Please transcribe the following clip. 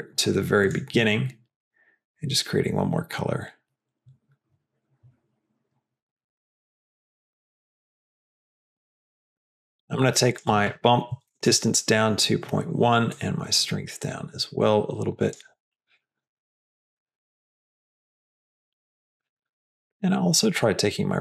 to the very beginning and just creating one more color. I'm going to take my bump distance down to 0.1 and my strength down as well a little bit. And I'll also try taking my